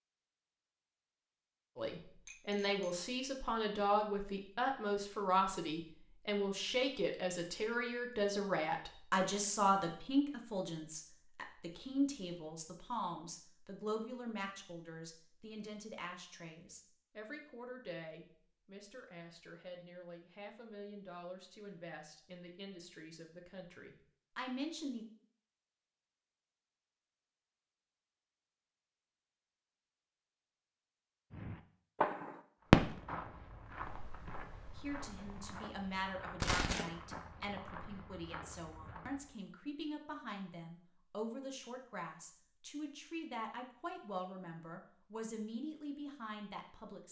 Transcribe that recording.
And they will seize upon a dog with the utmost ferocity and will shake it as a terrier does a rat. I just saw the pink effulgence, the cane tables, the palms, the globular match holders, the indented ashtrays. Every quarter day, Mr. Astor had nearly $500,000 to invest in the industries of the country. I mentioned the appeared to him to be a matter of a dark night and a propinquity and so on. Parents came creeping up behind them over the short grass to a tree that I quite well remember was immediately behind that public